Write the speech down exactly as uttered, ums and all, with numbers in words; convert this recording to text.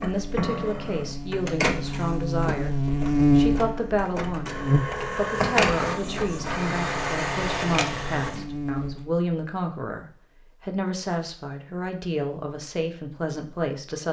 in this particular case yielding to the strong desire. She thought the battle won, but the terror of the trees came back before the first month passed. Now, as William the Conqueror had never satisfied her ideal of a safe and pleasant place to